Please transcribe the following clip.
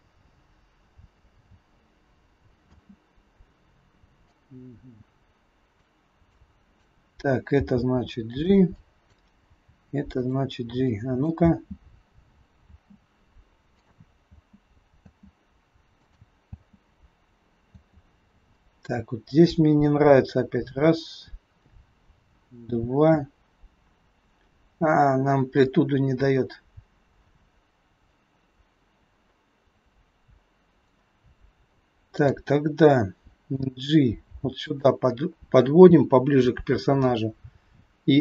Так, это значит G. Это значит G. А ну-ка. Так, вот здесь мне не нравится опять. Раз, два. Нам амплитуду не дает. Так, тогда G вот сюда подводим поближе к персонажу.